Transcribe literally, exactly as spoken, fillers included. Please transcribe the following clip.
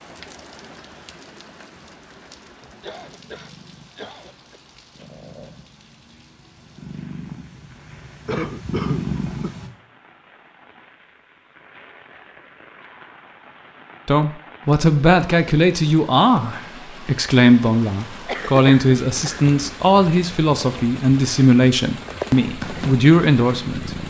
Tom, what a bad calculator you are! Exclaimed Bonla, calling to his assistance all his philosophy and dissimulation. Me, with your endorsement,